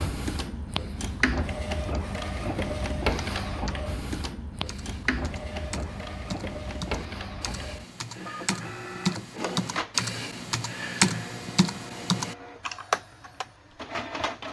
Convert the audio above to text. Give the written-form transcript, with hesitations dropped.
(no speech)